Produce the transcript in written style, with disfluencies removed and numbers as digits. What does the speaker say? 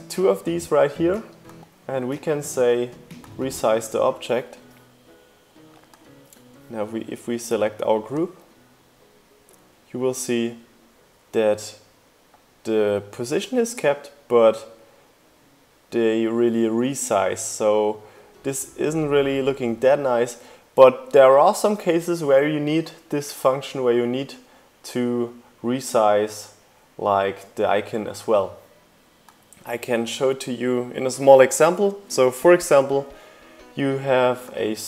2 of these right here, and we can say resize the object. Now if we select our group, you will see that the position is kept, but they really resize. So this isn't really looking that nice, but there are some cases where you need this function, where you need to resize like the icon as well. I can show it to you in a small example. So for example, you have a